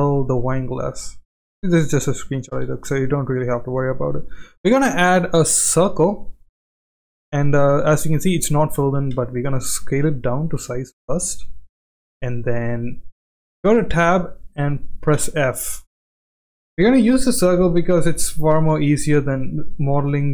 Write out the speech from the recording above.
the wine glass. This is just a screenshot I took, so you don't really have to worry about it. We're gonna add a circle, and as you can see, it's not filled in, but we're gonna scale it down to size first, and then go to tab and press F. We're gonna use the circle because it's far more easier than modeling